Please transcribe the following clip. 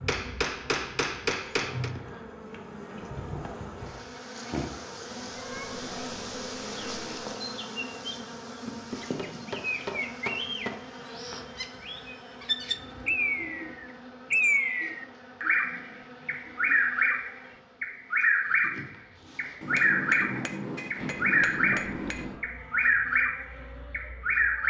(no speech)